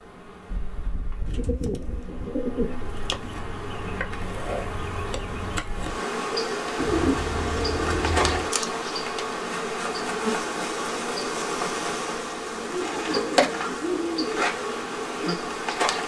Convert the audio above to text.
(no speech)